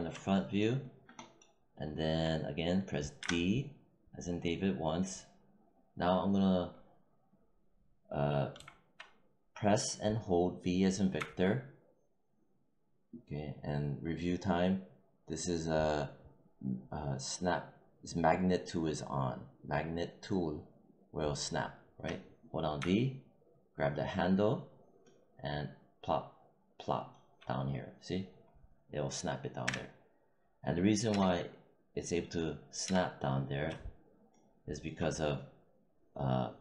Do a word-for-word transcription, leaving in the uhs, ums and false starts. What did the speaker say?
on the front view, and then again press D as in David once. Now I'm gonna uh, press and hold V as in Victor. Okay, and review time. This is a, a snap. This magnet tool is on. Magnet tool will snap. Right. Hold on V. Grab the handle and plop, plop down here. See, it will snap it down there. And the reason why it's able to snap down there is because of uh,